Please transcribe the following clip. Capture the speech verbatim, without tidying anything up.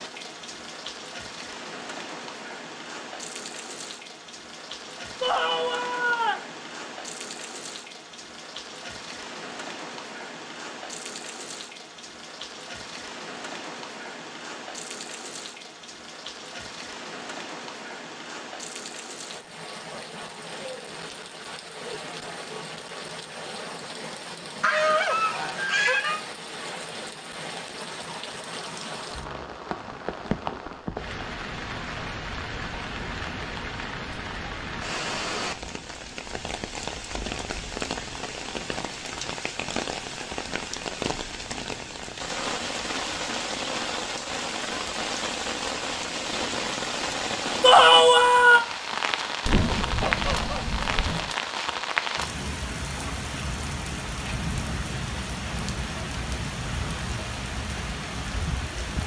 (no speech)